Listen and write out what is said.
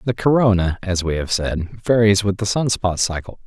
The corona, as we have said, varies with the sunspot cycle.